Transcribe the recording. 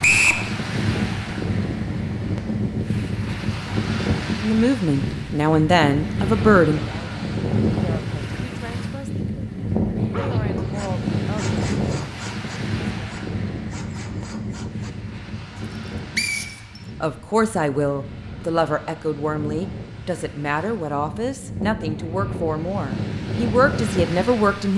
And the movement, now and then, of a bird. Of course I will, the lover echoed warmly. Does it matter what office? Nothing to work for more. He worked as he had never worked in